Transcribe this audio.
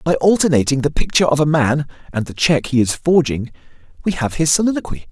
By alternating the picture of a man and the cheque he is forging, we have his soliloquy.